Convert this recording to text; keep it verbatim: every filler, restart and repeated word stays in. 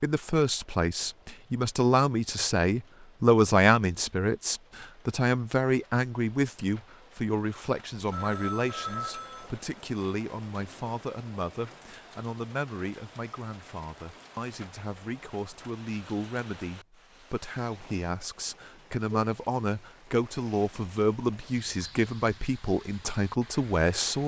In the first place, you must allow me to say, low as I am in spirits, that I am very angry with you for your reflections on my relations, particularly on my father and mother, and on the memory of my grandfather, advising to have recourse to a legal remedy. But how, he asks, can a man of honour go to law for verbal abuses given by people entitled to wear swords?